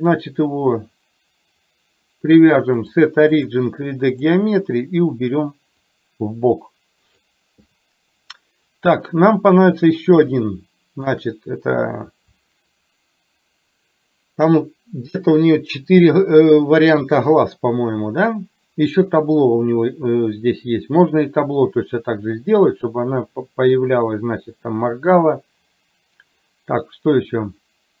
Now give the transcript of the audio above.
Значит, его привяжем set origin к VD геометрии и уберем в бок. Так, нам понадобится еще один. Значит, это там где-то у нее 4 варианта глаз, по-моему, да? Еще табло у него здесь есть. Можно и табло точно так же сделать, чтобы она появлялась, значит, там моргала. Так, что еще?